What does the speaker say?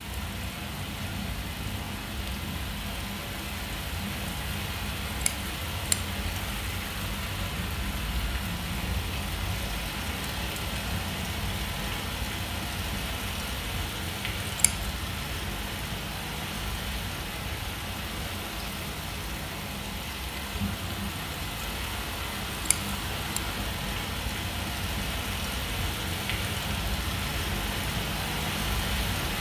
(no speech)